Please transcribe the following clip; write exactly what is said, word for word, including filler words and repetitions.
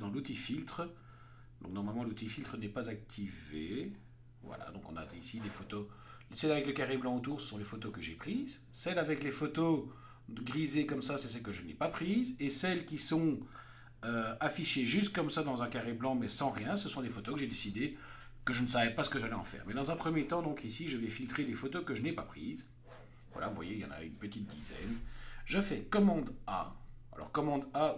dans l'outil filtre. Donc normalement l'outil filtre n'est pas activé. Voilà, donc on a ici des photos. Celle avec le carré blanc autour, ce sont les photos que j'ai prises. Celles avec les photos grisées comme ça, c'est celles que je n'ai pas prises. Et celles qui sont euh, affichées juste comme ça dans un carré blanc mais sans rien, ce sont des photos que j'ai décidé que je ne savais pas ce que j'allais en faire. Mais dans un premier temps, donc ici, je vais filtrer les photos que je n'ai pas prises. Voilà, vous voyez, il y en a une petite dizaine. Je fais commande A. Alors commande A,